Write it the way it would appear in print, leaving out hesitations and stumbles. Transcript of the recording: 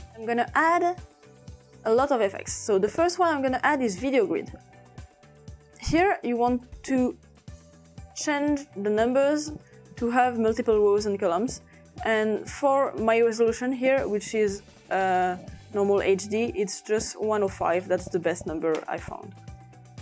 I'm gonna add a lot of effects. So the first one I'm gonna add is video grid. Here you want to change the numbers to have multiple rows and columns. And for my resolution here, which is normal HD, it's just 105. That's the best number I found.